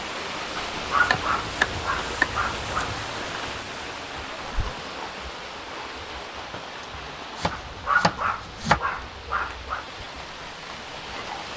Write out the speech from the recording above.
(no speech)